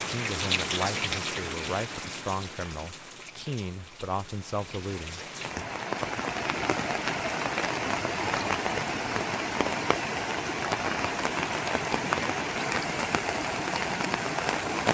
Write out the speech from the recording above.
seemed to him that life and history were rife with the strong criminal, keen, but often self-deluding.